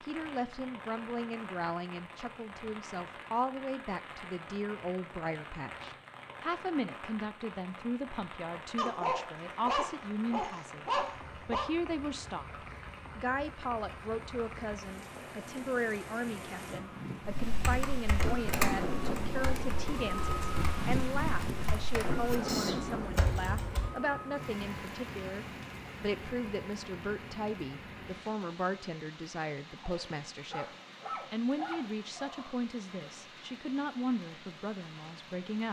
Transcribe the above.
Peter left him grumbling and growling and chuckled to himself all the way back to the dear old briar patch. Half a minute conducted them through the pump yard to the archway opposite Union Passage, but here they were stopped. Guy Pollock wrote to a cousin, a temporary army captain, a confiding and buoyant lad who took Carol to tea dances, and laughed, as she had always wanted someone to laugh, about nothing in particular. But it proved that Mr. Bert Tybee, the former bartender, desired the postmastership. And when he had reached such a point as this, she could not wonder at her brother-in-law's breaking out.